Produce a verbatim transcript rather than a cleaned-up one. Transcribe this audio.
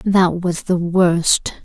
That was the worst.